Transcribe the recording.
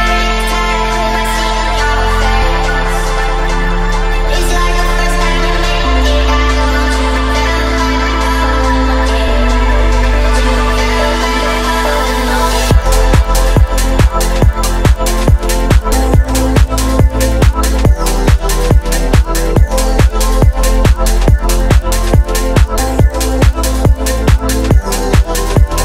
(no speech)